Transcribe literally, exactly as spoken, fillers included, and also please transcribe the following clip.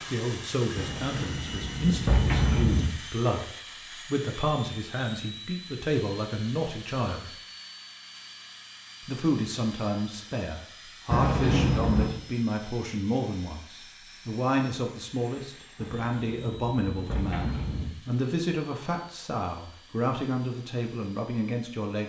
The old soldier's countenance was instantly suffused with blood. With the palms of his hands he beat the table like a naughty child. The food is sometimes spare. Hard fish and omelette have been my portion more than once. The wine is of the smallest, the brandy abominable to man, and the visit of a fat sow, grouting under the table and rubbing against your leg